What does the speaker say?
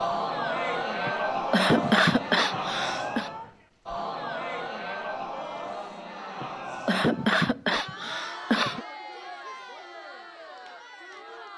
(no speech)